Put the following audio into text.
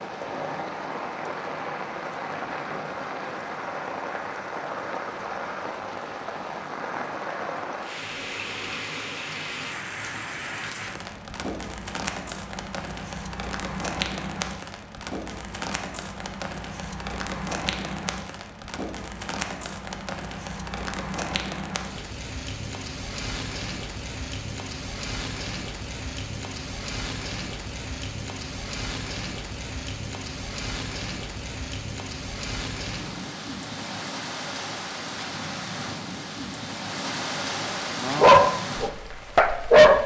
(no speech)